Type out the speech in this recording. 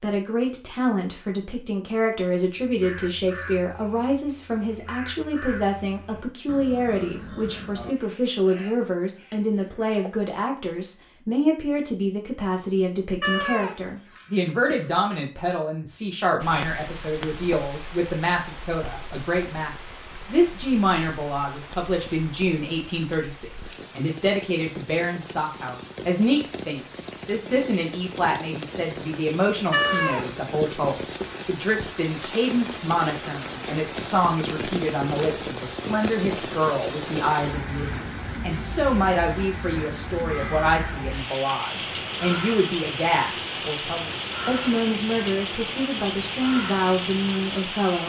that a great talent for depicting character is attributed to Shakespeare arises from his actually possessing a peculiarity which for superficial observers, and in the play of good actors, may appear to be the capacity of depicting character. The inverted dominant pedal in the C-sharp minor episode reveals, with the massive coda, a great master. This G minor ballade was published in June 1836 and is dedicated to Baron Stockhouse. As Niecks thinks, this dissonant E-flat may be said to be the emotional keynote of the whole poem. It drips in cadenced monotone, and its song is repeated on the lips of the slender-hipped girl with the eyes of beauty. And so might I weave for you a story of what I see in the ballade, and you would be aghast or puzzled. Desdemona's murder is preceded by the strange vow of the kneeling Othello,